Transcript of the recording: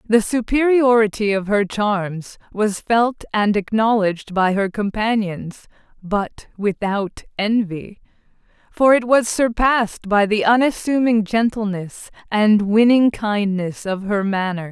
The superiority of her charms was felt and acknowledged by her companions, but without envy, for it was surpassed by the unassuming gentleness and winning kindness of her manner.